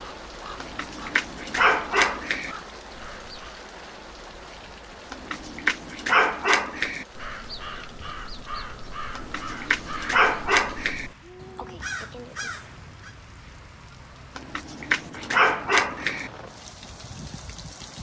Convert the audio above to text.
(no speech)